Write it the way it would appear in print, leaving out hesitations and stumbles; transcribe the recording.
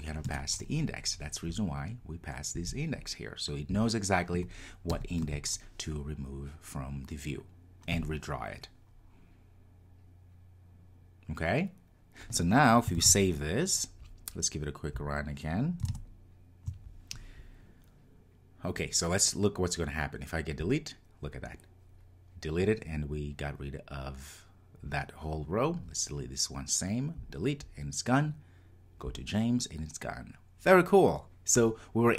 we gotta pass the index. That's the reason why we pass this index here. So it knows exactly what index to remove from the view and redraw it. Okay? So now if you save this, let's give it a quick run again. Okay, so let's look what's going to happen. If I get delete, look at that. Delete it, and we got rid of that whole row. Let's delete this one, same, delete, and it's gone. Go to James, and it's gone. Very cool. So we were